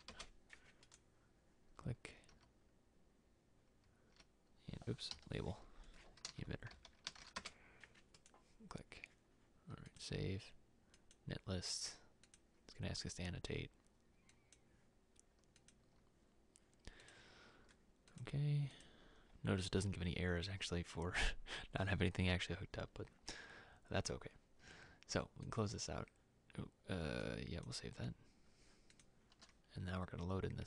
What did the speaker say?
Click. And oops, label emitter. Click. Alright, save. Netlist. It's going to ask us to annotate. Okay. Notice it doesn't give any errors actually for not having anything actually hooked up, but that's okay. So we can close this out. Yeah, we'll save that. And now we're going to load in this